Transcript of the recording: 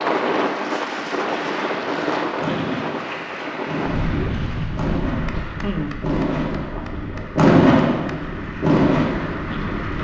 (no speech)